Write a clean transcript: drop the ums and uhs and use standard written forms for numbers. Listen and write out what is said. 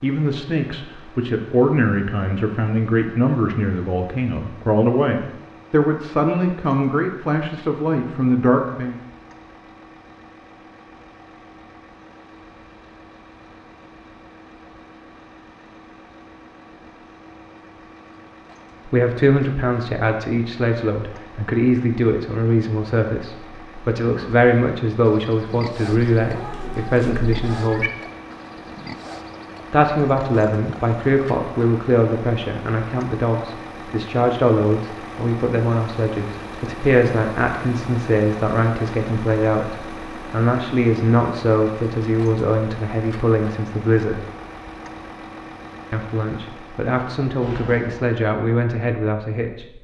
Even the snakes, which at ordinary times are found in great numbers near the volcano, crawled away. There would suddenly come great flashes of light from the dark bank. We have 200 pounds to add to each sledge load and could easily do it on a reasonable surface, but it looks very much as though we shall be forced to relay if present conditions hold. Starting about 11, by 3 o'clock we will clear the pressure and I count the dogs, discharged our loads, and we put them on our sledges. It appears that Atkinson says that Rank is getting played out, and Ashley is not so fit as he was owing to the heavy pulling since the blizzard after lunch. But after some trouble to break the sledge out, we went ahead without a hitch.